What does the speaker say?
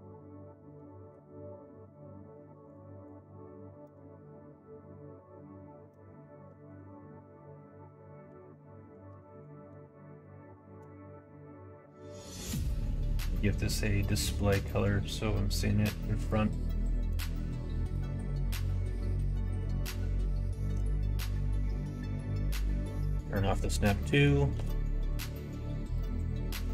You have to say display color, so I'm seeing it in front. Turn off the snap to.